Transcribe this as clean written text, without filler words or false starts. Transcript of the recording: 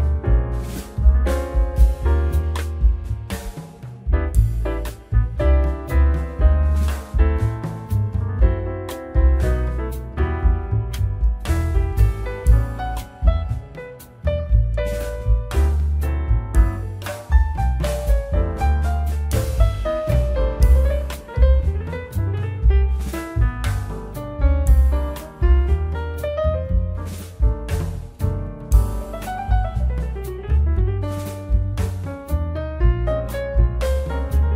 (no speech)